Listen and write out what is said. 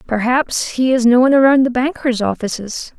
Perhaps he is known around the bankers' offices.